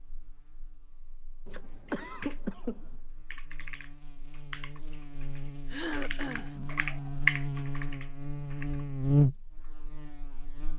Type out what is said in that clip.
(no speech)